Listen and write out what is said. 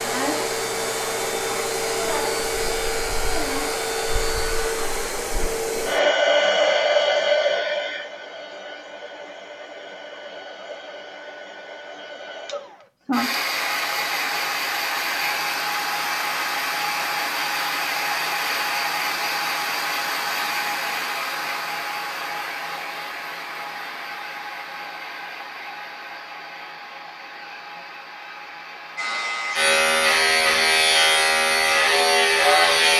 (no speech)